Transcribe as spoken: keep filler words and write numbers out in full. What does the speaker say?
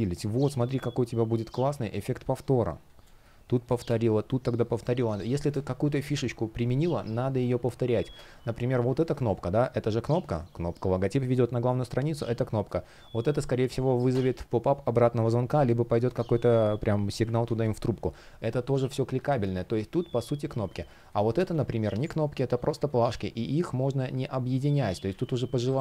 Вот, смотри, какой у тебя будет классный эффект повтора. Тут повторила, тут тогда повторила. Если ты какую-то фишечку применила, надо ее повторять. Например, вот эта кнопка, да, это же кнопка. Кнопка логотип ведет на главную страницу, это кнопка. Вот это, скорее всего, вызовет поп-ап обратного звонка, либо пойдет какой-то прям сигнал туда им в трубку. Это тоже все кликабельное, то есть тут, по сути, кнопки. А вот это, например, не кнопки, это просто плашки, и их можно не объединять. То есть тут уже по желанию.